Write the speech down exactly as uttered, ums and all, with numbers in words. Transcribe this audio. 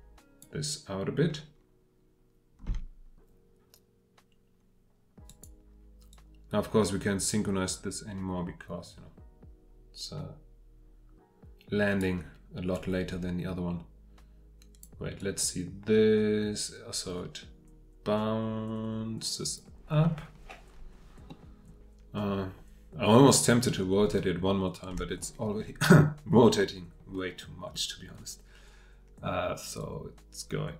this out a bit. Now, of course, we can't synchronize this anymore because, you know, it's uh, landing a lot later than the other one. Wait, let's see this. So it bounces up. Uh, I'm almost tempted to rotate it one more time, but it's already rotating way too much, to be honest. Uh, so it's going